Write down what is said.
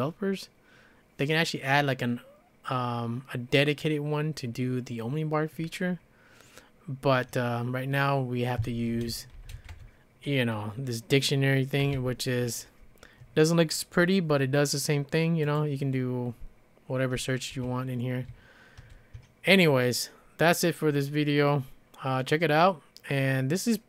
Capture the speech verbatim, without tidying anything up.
developers, they can actually add like an um, a dedicated one to do the Omnibar feature. But um, right now we have to use, you know, this dictionary thing, which is doesn't look pretty, but it does the same thing. You know, you can do whatever search you want in here. Anyways, that's it for this video. Uh, check it out. And this is